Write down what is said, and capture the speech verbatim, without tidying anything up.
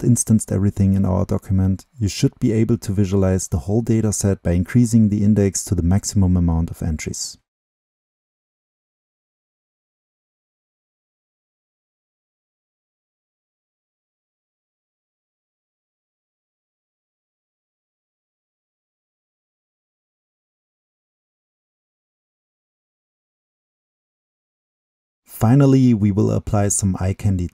instanced everything in our document, you should be able to visualize the whole dataset by increasing the index to the maximum amount of entries. Finally, we will apply some eye candy